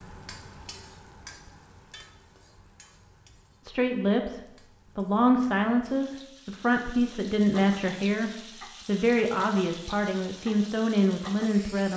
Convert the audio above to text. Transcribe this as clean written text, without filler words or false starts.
Straight lips, the long silences, the front piece that didn't match her hair, the very obvious parting that seemed sewn in with linen thread